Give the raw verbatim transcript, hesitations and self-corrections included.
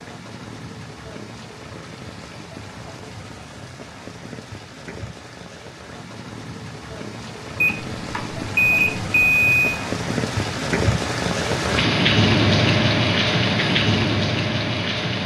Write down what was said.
(no speech)